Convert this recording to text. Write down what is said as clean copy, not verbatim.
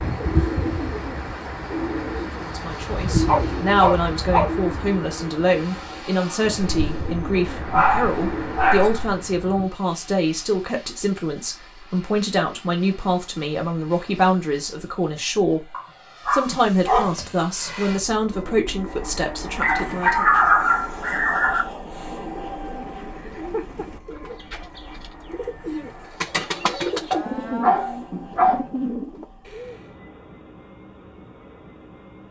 It's my choice. Now, when I was going forth homeless and alone, in uncertainty, in grief, in peril, the old fancy of long past days still kept its influence, and pointed out my new path to me among the rocky boundaries of the Cornish shore. Some time had passed thus, when the sound of approaching footsteps attracted my attention.